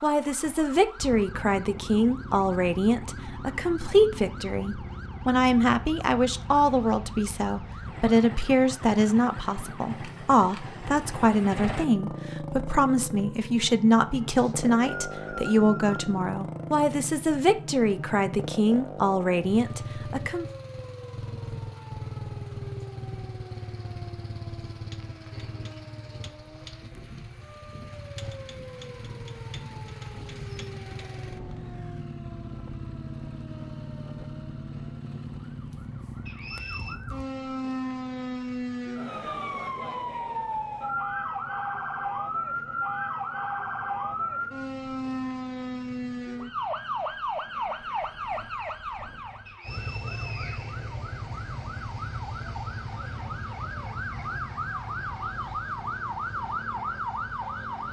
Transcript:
"Why, this is a victory!" cried the king, all radiant. "A complete victory! When I am happy, I wish all the world to be so, but it appears that is not possible." "Ah, that's quite another thing. But promise me, if you should not be killed tonight, that you will go tomorrow." "Why, this is a victory!" cried the king, all radiant.